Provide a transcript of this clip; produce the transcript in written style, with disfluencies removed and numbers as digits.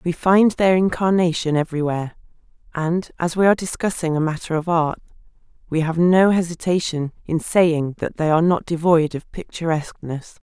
We find their incarnation everywhere, and as we are discussing a matter of art, we have no hesitation in saying that they are not devoid of picturesqueness.